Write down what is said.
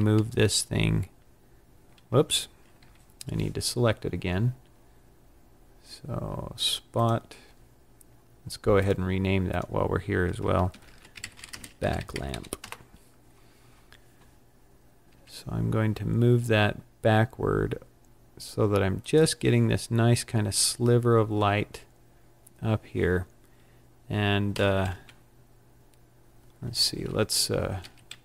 move this thing. Whoops. I need to select it again. So spot. Let's go ahead and rename that while we're here as well. Back lamp. So I'm going to move that backward so that I'm just getting this nice kind of sliver of light up here. And let's see, let's